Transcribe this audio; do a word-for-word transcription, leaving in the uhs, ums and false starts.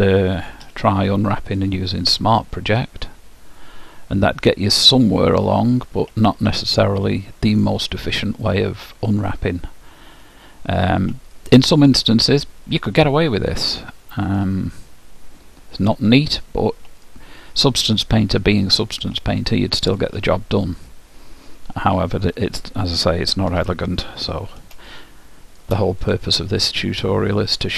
uh, try unwrapping and using Smart Project, and that get you somewhere along, but not necessarily the most efficient way of unwrapping. Um, in some instances you could get away with this. Um, it's not neat, but Substance Painter being Substance Painter, you'd still get the job done. However, it's, as I say, it's not elegant, so the whole purpose of this tutorial is to